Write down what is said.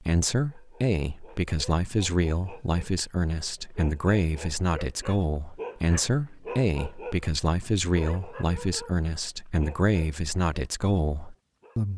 Answer A. Because life is real, life is earnest, and the grave is not its goal. Answer A. Because life is real, life is earnest, and the grave is not its goal.